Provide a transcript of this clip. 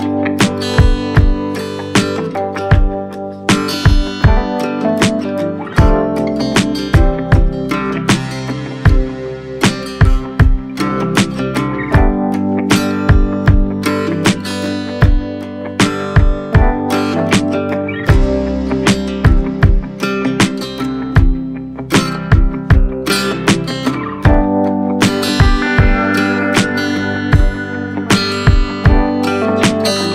(no speech)